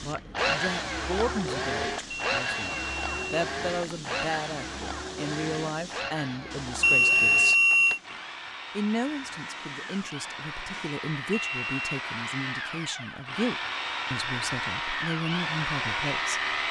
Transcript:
What was that I was a bad actor in real life and in disgraced case. In no instance could the interest of a particular individual be taken as an indication of guilt. As we set up, they were not in proper place.